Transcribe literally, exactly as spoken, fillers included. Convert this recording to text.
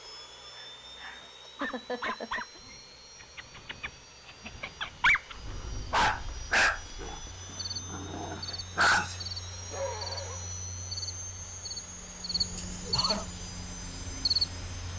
(no speech)